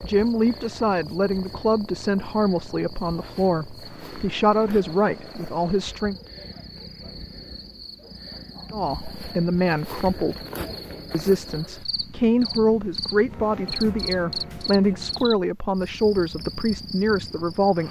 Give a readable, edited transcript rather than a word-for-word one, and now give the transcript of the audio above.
Jim leaped aside, letting the club descend harmlessly upon the floor. He shot out his right with all his strength, and the man crumpled. Resistance. Cain hurled his great body through the air, landing squarely upon the shoulders of the priest nearest the revolving